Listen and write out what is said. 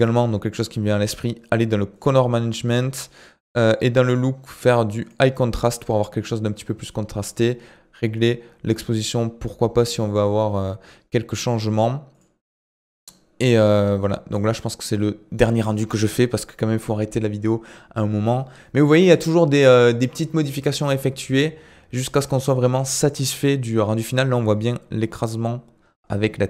Également, donc quelque chose qui me vient à l'esprit, aller dans le color management et dans le look, faire du high contrast pour avoir quelque chose d'un petit peu plus contrasté. Régler l'exposition, pourquoi pas si on veut avoir quelques changements. Et voilà, donc là je pense que c'est le dernier rendu que je fais parce que quand même il faut arrêter la vidéo à un moment. Mais vous voyez, il y a toujours des petites modifications à effectuer jusqu'à ce qu'on soit vraiment satisfait du rendu final. Là on voit bien l'écrasement avec la